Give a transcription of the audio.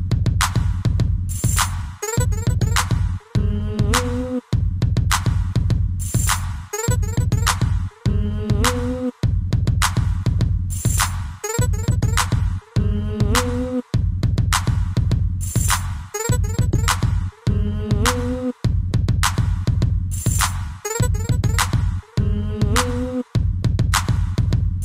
(no speech)